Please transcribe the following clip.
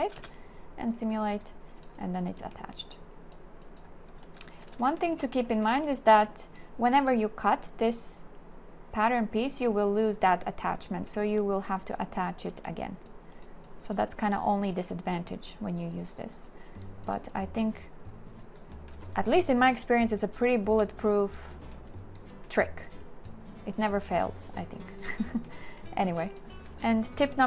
and simulate, and then it's attached. One thing to keep in mind is that whenever you cut this pattern piece, you will lose that attachment, so you will have to attach it again. So that's kind of only disadvantage when you use this. But I think, at least in my experience, it's a pretty bulletproof trick. It never fails, I think. Anyway, and tip number